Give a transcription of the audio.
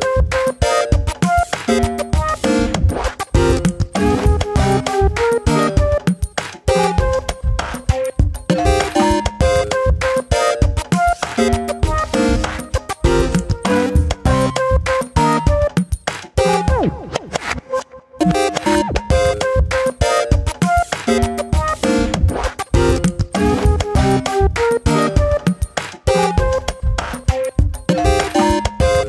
(no speech)